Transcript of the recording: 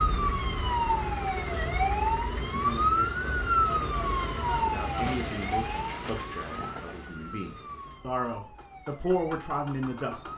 Without any of the emotions substratum of a human being. Garo, the poor were trodden in the dust.